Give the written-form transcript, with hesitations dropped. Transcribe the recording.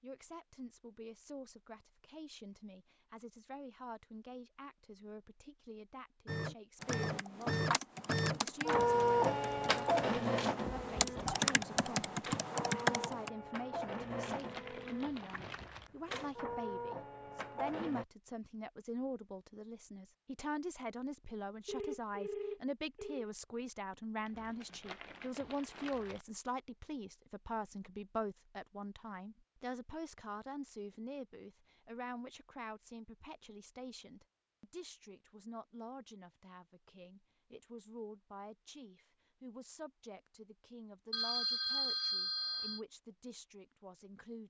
Your acceptance will be a source of gratification to me, as it is very hard to engage actors who are particularly adapted to Shakespearean roles. The students, however, face the streams of content and have inside information until you save the money on it. You act like a baby." Then he muttered something that was inaudible to the listeners. He turned his head on his pillow and shut his eyes, and a big tear was squeezed out and ran down his cheek. He was at once furious and slightly pleased, if a person could be both at one time. There was a postcard and souvenir booth, around which a crowd seemed perpetually stationed. The district was not large enough to have a king. It was ruled by a chief, who was subject to the king of the larger territory in which the district was included.